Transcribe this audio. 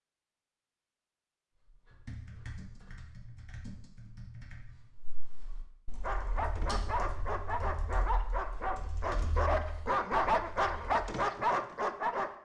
(no speech)